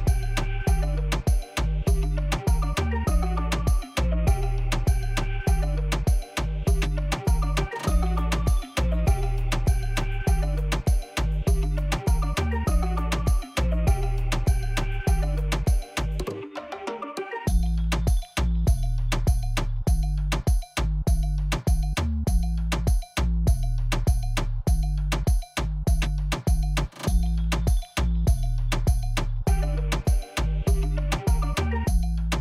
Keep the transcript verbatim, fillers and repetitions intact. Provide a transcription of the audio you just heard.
(no speech)